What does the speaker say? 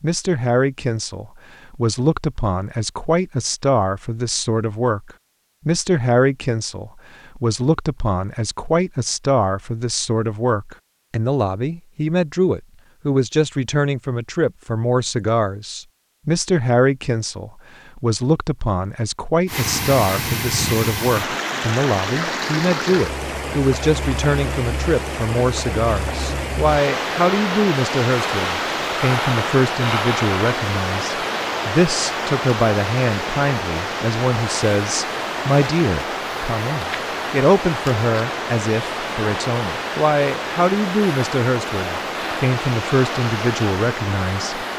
Mr. Harry Kinsell was looked upon as quite a star for this sort of work. Mr. Harry Kinsell was looked upon as quite a star for this sort of work. In the lobby, he met Druitt, who was just returning from a trip for more cigars. Mr. Harry Kinsell was looked upon as quite a star for this sort of work. In the lobby, he met Druitt, who was just returning from a trip for more cigars. "Why, how do you do, Mr. Herstwood?" came from the first individual recognized. This took her by the hand kindly, as one who says, "My dear, come in." It opened for her as if for its owner. "Why, how do you do, Mr. Herstwood?" came from the first individual recognized.